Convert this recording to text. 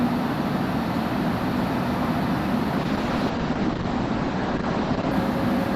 (no speech)